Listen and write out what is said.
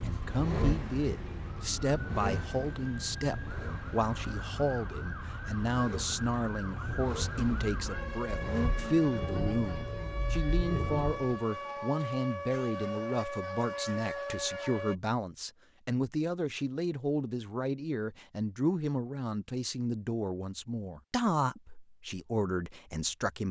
And come he did, step by halting step, while she hauled him, and now the snarling, hoarse intakes of breath filled the room. She leaned far over, one hand buried in the ruff of Bart's neck to secure her balance, and with the other she laid hold of his right ear and drew him around, facing the door once more. "Stop!" she ordered, and struck him